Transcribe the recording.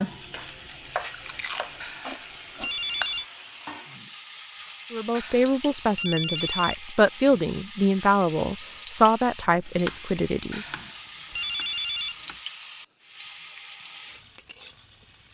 Were both favorable specimens of the type, but Fielding, the infallible, saw that type in its quiddity.